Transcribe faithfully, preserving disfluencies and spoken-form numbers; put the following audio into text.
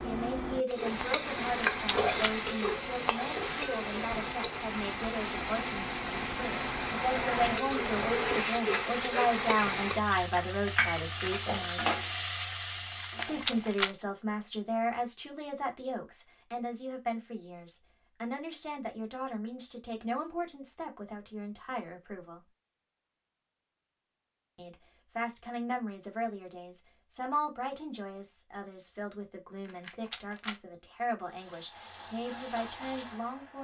The emaciated and broken-hearted crowd rose to meet Kit, and Aunt Sewell and that of Tex had made widows of orphans of the church, to beg their way home to await their journey, or to lie down and die by the roadside as Faith died. Please consider yourself master there as truly as at the Oaks, and as you have been for years, and understand that your daughter means to take no important step without your entire approval. Fast-coming memories of earlier days, some all bright and joyous, others filled with the gloom and thick darkness of a terrible anguish, made her by turns long for